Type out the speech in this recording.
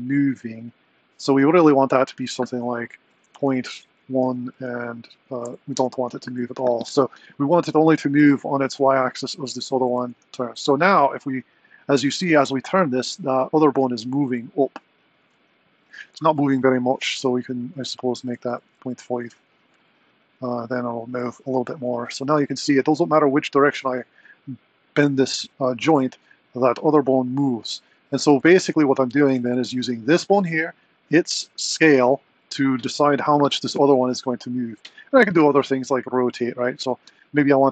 moving. So we really want that to be something like 0.1, and we don't want it to move at all. So we want it only to move on its y-axis as this other one turns. So now if we, as you see, as we turn this, the other bone is moving up. It's not moving very much, so we can, I suppose, make that 0.5. Then it'll move a little bit more. So now you can see it doesn't matter which direction I bend this joint, that other bone moves. And so basically what I'm doing then is using this bone here, its scale, to decide how much this other one is going to move. And I can do other things like rotate, right? So maybe I want